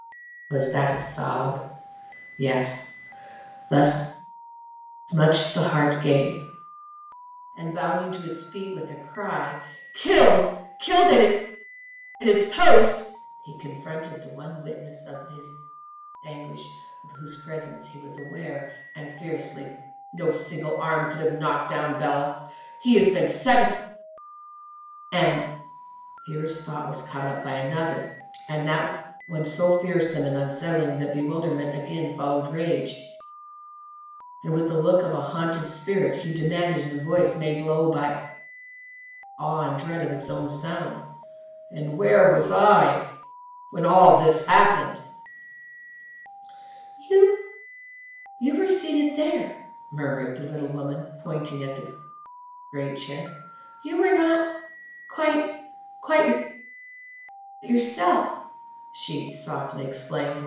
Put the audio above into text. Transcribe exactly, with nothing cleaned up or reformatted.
Was that a sob? Yes. Thus much the heart gave. And bounding to his feet with a cry, killed, killed at his post, he confronted the one witness of his anguish, of whose presence he was aware, and fiercely. No single arm could have knocked down Bella. He has been set. And here his thought was caught up by another, and that one so fearsome and unsettling that bewilderment again followed rage. And with the look of a haunted spirit, he demanded in a voice made low by awe and dread of its own sound, "And where was I when all this happened?" You, you were seated there," murmured the little woman, pointing at the great chair. "You were not quite, quite yourself," she softly explained.